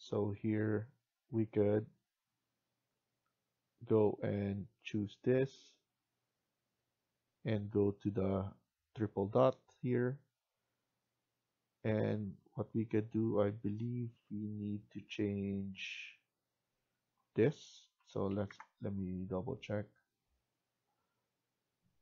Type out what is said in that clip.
So here we could go and choose this and go to the triple dot here. And what we could do, I believe we need to change this. So let me double check.